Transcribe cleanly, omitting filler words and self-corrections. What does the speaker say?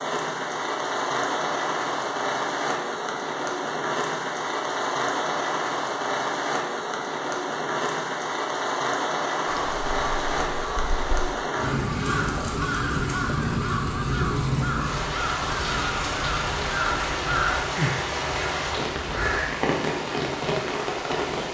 (no speech)